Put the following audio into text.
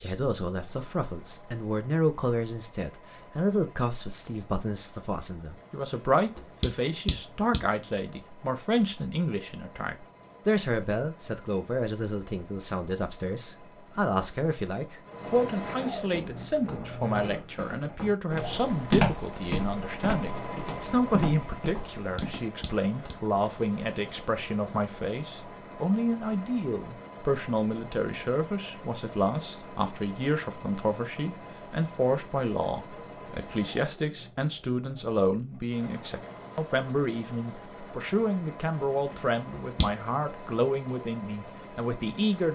He had also left off ruffles, and wore narrow collars instead, and little cuffs with sleeve buttons to fasten them. She was a bright, vivacious, dark-eyed lady, more French than English in her type. "There's Arabelle," said Clover as a little tinkle sounded upstairs. "I'll ask her if you like." Quote an isolated sentence from my lecture and appeared to have some difficulty in understanding. "It's nobody in particular," she explained, laughing at the expression of my face. "Only an ideal. Personal military service was at last, after years of controversy, enforced by law, ecclesiastics and students alone being excepted. November evening, pursuing the Camberwell tramp with my heart glowing within me, and with the eager